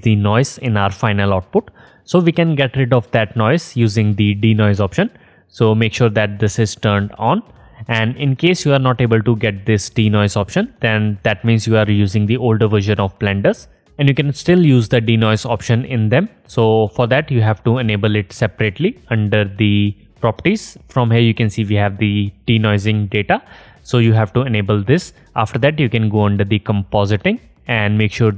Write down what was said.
the noise in our final output. So we can get rid of that noise using the denoise option. So make sure that this is turned on. And in case you are not able to get this denoise option, then that means you are using the older version of blenders, and you can still use the denoise option in them. So for that you have to enable it separately under the properties. From here you can see we have the denoising data. So you have to enable this. After that you can go under the compositing and make sure